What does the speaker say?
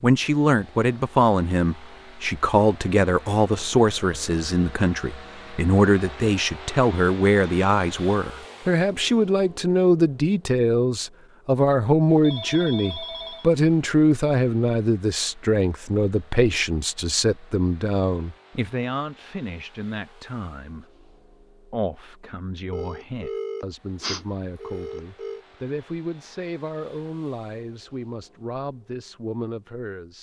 When she learnt what had befallen him, she called together all the sorceresses in the country, in order that they should tell her where the eyes were. Perhaps she would like to know the details of our homeward journey, but in truth I have neither the strength nor the patience to set them down. If they aren't finished in that time, off comes your head. Husband, said Maya coldly, that if we would save our own lives, we must rob this woman of hers.